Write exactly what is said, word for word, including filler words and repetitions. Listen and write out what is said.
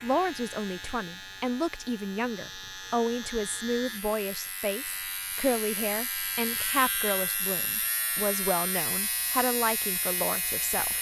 Lawrence was only twenty and looked even younger, owing to his smooth, boyish face, curly hair, and half-girlish bloom. Was well known, had a liking for Lawrence herself.